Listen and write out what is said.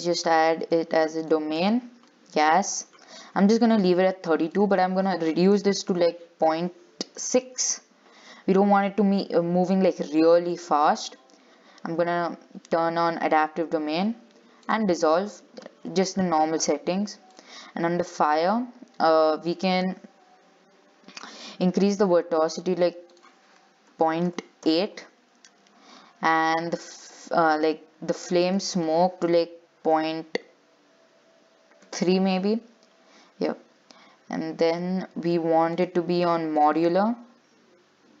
just add it as a domain. Yes, I'm just gonna leave it at 32, but I'm gonna reduce this to like 0.6. We don't want it to be moving like really fast. I'm gonna turn on adaptive domain and dissolve, just the normal settings. And under fire, we can increase the virtuosity like 0.8 and like the flame smoke to like 0.3 maybe. Yep. And then we want it to be on modular.